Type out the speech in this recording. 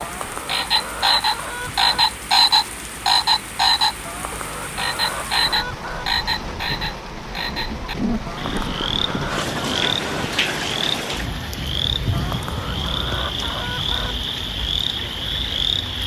(no speech)